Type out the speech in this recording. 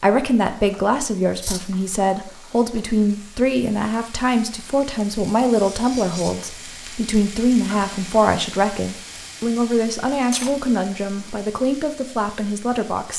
"I reckon that big glass of yours, Puffin," he said, "holds between 3.5 times to 4 times what my little tumbler holds. Between 3.5 and 4, I should reckon." Going over this unanswerable conundrum by the clink of the flap in his letterbox,